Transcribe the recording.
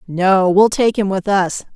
No, we'll take him with us.